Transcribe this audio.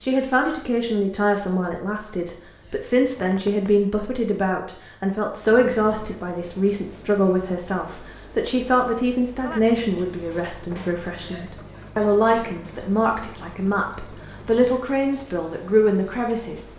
She had found it occasionally tiresome while it lasted, but since then she had been buffeted about, and felt so exhausted by this recent struggle with herself that she thought that even stagnation would be a rest and refreshment. Yellow lichens that marked it like a map, the little crane's bill that grew in the crevices,